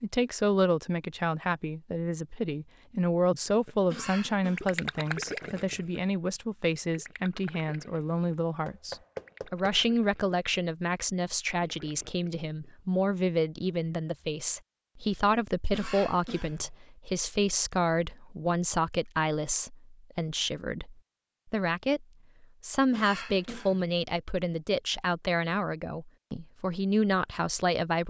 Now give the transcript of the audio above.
It takes so little to make a child happy that it is a pity, in a world so full of sunshine and pleasant things, that there should be any wistful faces, empty hands, or lonely little hearts. A rushing recollection of Maxineff's tragedies came to him, more vivid even than the face. He thought of the pitiful occupant, his face scarred, one socket eyeless, and shivered. The racket? Some half-baked fulminate I put in the ditch out there an hour ago, for he knew not how slight a vibration